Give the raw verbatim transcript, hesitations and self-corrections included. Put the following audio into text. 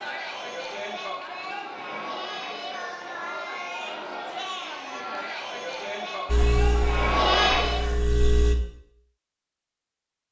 (no speech)